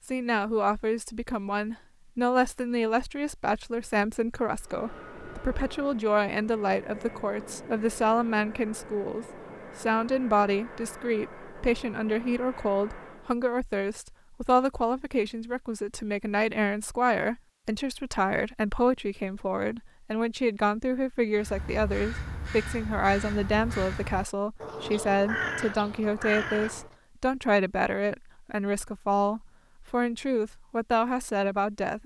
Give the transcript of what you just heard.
See now who offers to become one. No less than the illustrious Bachelor Samson Carrasco, the perpetual joy and delight of the courts of the Salamancan schools. Sound in body, discreet, patient under heat or cold, hunger or thirst, with all the qualifications requisite to make a knight-errant squire. Interest retired, and Poetry came forward, and when she had gone through her figures like the others, fixing her eyes on the damsel of the castle, she said to Don Quixote at this, "Don't try to better it, and risk a fall. For in truth, what thou hast said about death